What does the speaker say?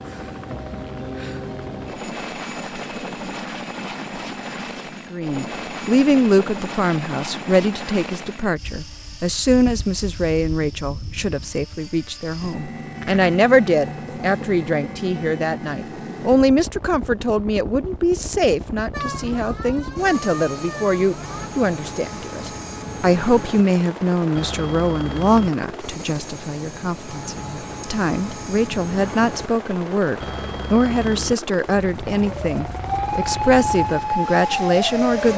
Green, leaving Luke at the farmhouse, ready to take his departure as soon as Mrs. Ray and Rachel should have safely reached their home. "And I never did, after he drank tea here that night. Only Mr. Comfort told me it wouldn't be safe not to see how things went a little before you understand, dearest." "I hope you may have known Mr. Rowland long enough to justify your confidence in him." At the time, Rachel had not spoken a word, nor had her sister uttered anything expressive of congratulation or good